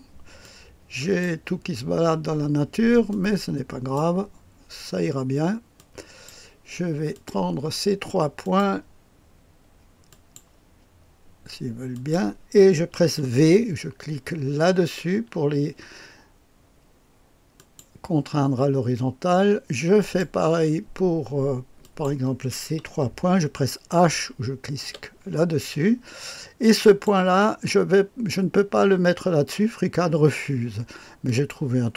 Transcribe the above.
J'ai tout qui se balade dans la nature, mais ce n'est pas grave, ça ira bien. Je vais prendre ces 3 points, s'ils veulent bien, et je presse V, je clique là-dessus pour les contraindre à l'horizontale. Je fais pareil pour, par exemple, ces 3 points, je presse H, je clique là-dessus, et ce point-là, je ne peux pas le mettre là-dessus, FreeCAD refuse. Mais j'ai trouvé un